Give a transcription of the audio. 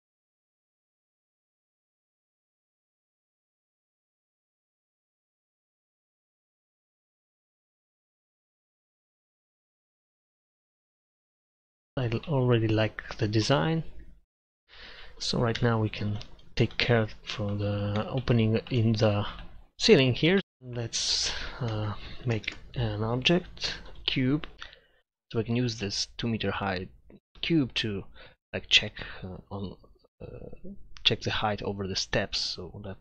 I already like the design, so right now we can take care for the opening in the ceiling here. Let's make an object cube, so we can use this 2-meter high cube to like check the height over the steps, so that